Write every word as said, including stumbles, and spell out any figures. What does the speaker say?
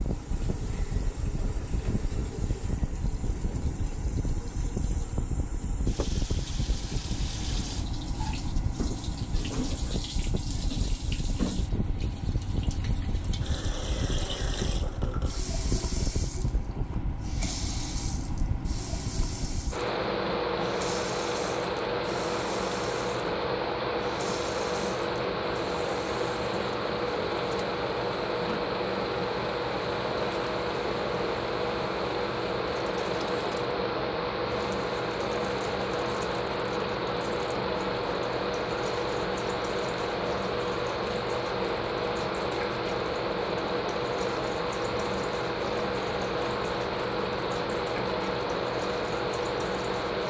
(no speech)